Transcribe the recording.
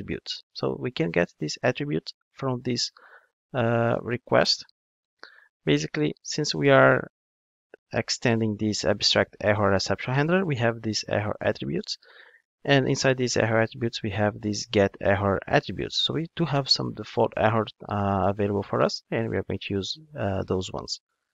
attributes. So we can get this attribute from this request. Basically, since we are extending this abstract error reception handler, we have these error attributes, and inside these error attributes we have these get error attributes. So we do have some default errors available for us, and we are going to use those ones.